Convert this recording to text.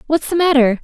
What's the matter?